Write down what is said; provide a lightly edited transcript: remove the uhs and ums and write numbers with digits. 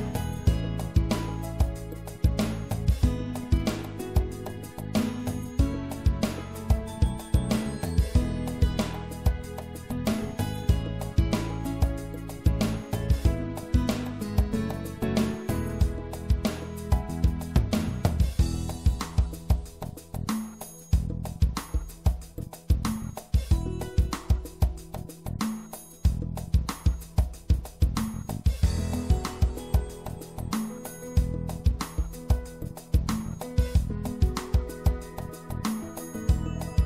(no speech)